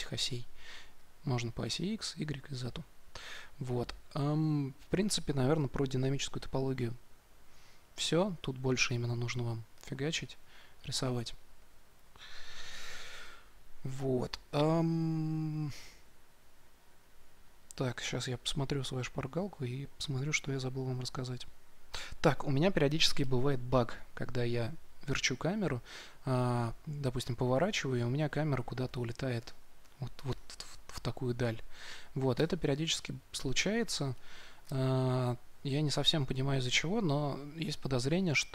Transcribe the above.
этих осей. Можно по оси X, Y и Z. Вот. В принципе, наверное, про динамическую топологию все. Тут больше именно нужно вам фигачить, рисовать. Вот. Так, сейчас я посмотрю свою шпаргалку и посмотрю, что я забыл вам рассказать. Так, у меня периодически бывает баг, когда я верчу камеру, допустим, поворачиваю, и у меня камера куда-то улетает вот в такую даль. Вот, это периодически случается. Я не совсем понимаю, из-за чего, но есть подозрение, что